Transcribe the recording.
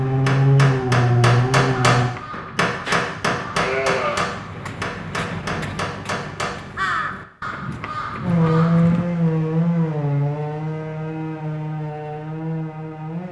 (no speech)